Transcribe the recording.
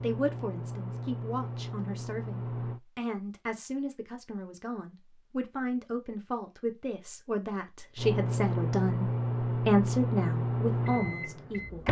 They would, for instance, keep watch on her serving, and, as soon as the customer was gone, would find open fault with this or that she had said or done, answered now with almost equal